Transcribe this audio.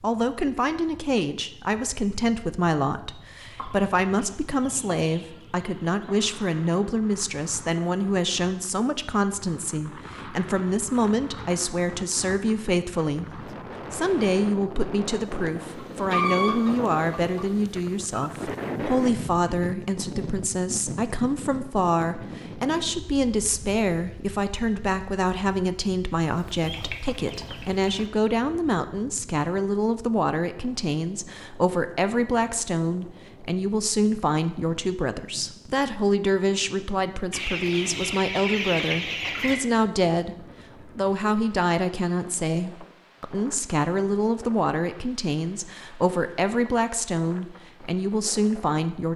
Although confined in a cage, I was content with my lot. But if I must become a slave, I could not wish for a nobler mistress than one who has shown so much constancy, and from this moment I swear to serve you faithfully. Some day you will put me to the proof, for I know who you are better than you do yourself." "Holy Father," answered the princess, "I come from far, and I should be in despair if I turned back without having attained my object. Take it, and as you go down the mountain, scatter a little of the water it contains over every black stone, and you will soon find your 2 brothers." "That, holy dervish," replied Prince Perviz, "was my elder brother, who is now dead, though how he died I cannot say. Scatter a little of the water it contains over every black stone, and you will soon find your